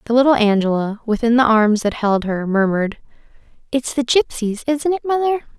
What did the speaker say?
The little Angela, within the arms that held her, murmured, "It's the gypsies, isn't it, Mother?"